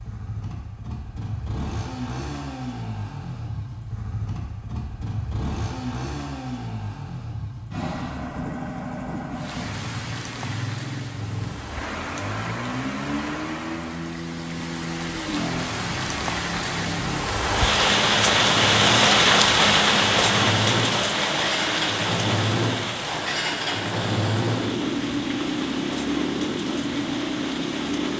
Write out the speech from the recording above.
(no speech)